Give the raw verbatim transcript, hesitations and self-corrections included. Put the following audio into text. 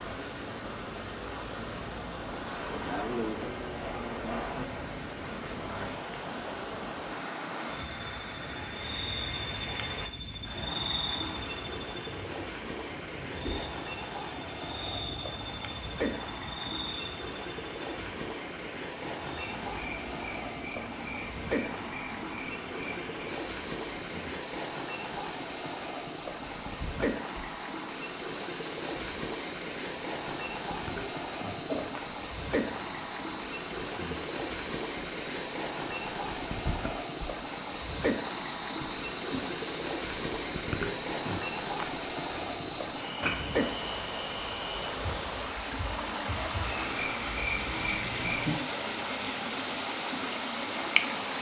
(no speech)